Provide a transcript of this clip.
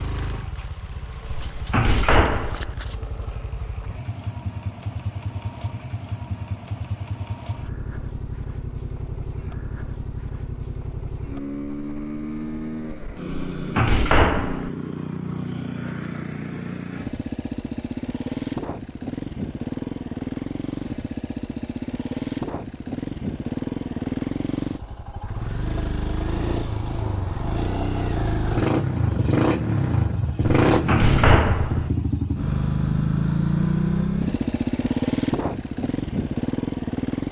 (no speech)